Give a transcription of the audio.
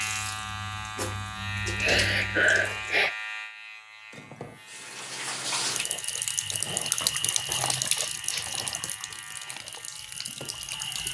(no speech)